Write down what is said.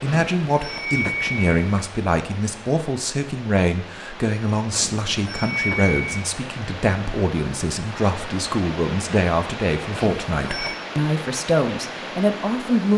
Imagine what electioneering must be like in this awful soaking rain, going along slushy country roads and speaking to damp audiences in drafty schoolrooms day after day for a fortnight. An eye for stones, and it often